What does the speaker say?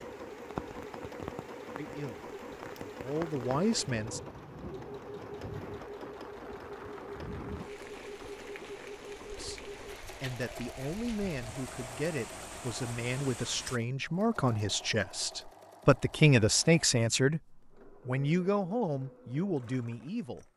All the wise men. And that the only man who could get it was a man with a strange mark on his chest. But the king of the snakes answered, "When you go home, you will do me evil,